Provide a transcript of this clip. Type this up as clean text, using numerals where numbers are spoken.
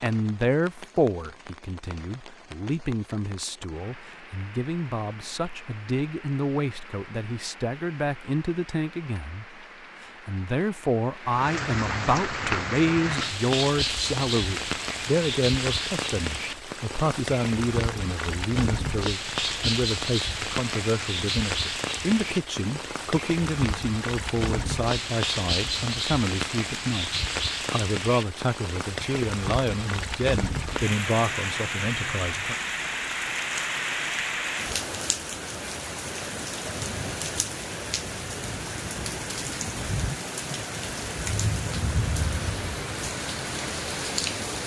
And therefore, he continued, leaping from his stool and giving Bob such a dig in the waistcoat that he staggered back into the tank again, and therefore I am about to raise your salary. There again was Heston, a partisan leader in a voluminous jury and with a taste for controversial divinity. In the kitchen, cooking and eating go forward side by side, and the family sleep at night. I would rather tackle the Gotchilian lion in his den than embark on such an enterprise.